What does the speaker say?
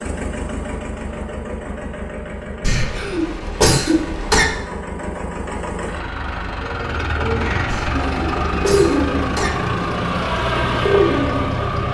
(no speech)